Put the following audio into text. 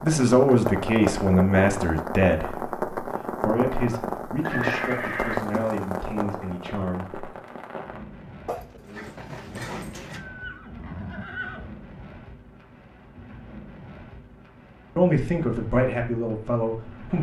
This is always the case when the master is dead, or if his reconstructed personality retains any charm. Only think of the bright, happy little fellow